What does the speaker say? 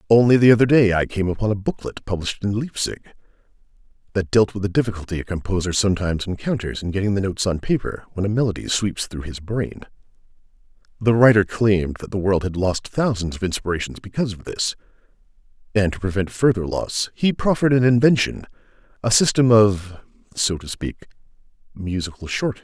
Only the other day I came upon a booklet published in Leipzig that dealt with the difficulty a composer sometimes encounters in getting the notes on paper when a melody sweeps through his brain. The writer claimed that the world had lost thousands of inspirations because of this, and to prevent further loss, he proffered an invention, a system of, so to speak, musical shorthand.